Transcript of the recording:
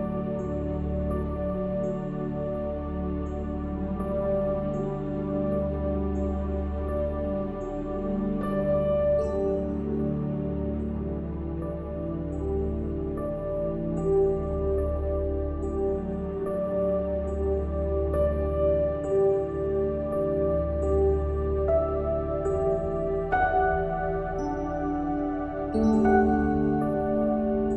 (no speech)